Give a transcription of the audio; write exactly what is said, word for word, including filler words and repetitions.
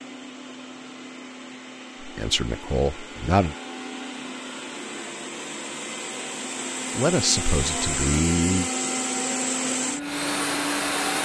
answered Nicole, nodded. Let us suppose it to be